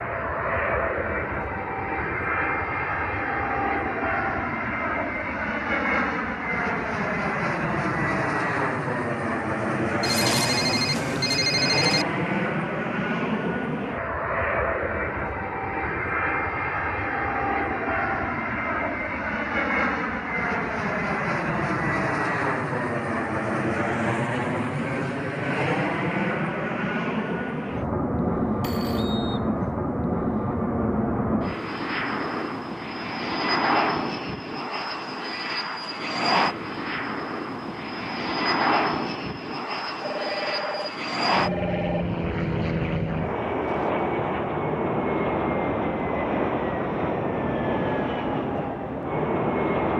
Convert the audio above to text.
(no speech)